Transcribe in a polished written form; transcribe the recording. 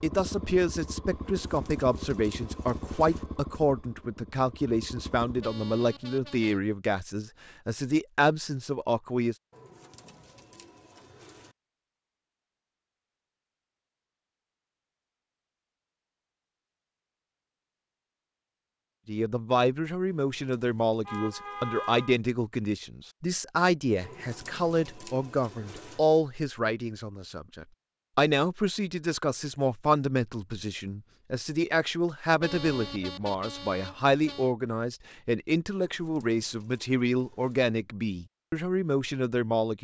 It thus appears that spectroscopic observations are quite accordant with the calculations founded on the molecular theory of gases as to the absence of aqueous of the vibratory motion of their molecules under identical conditions. This idea has colored or governed all his writings on the subject. I now proceed to discuss his more fundamental position as to the actual habitability of Mars by a highly organized and intellectual race of material organic beings. The vibratory motion of their molecules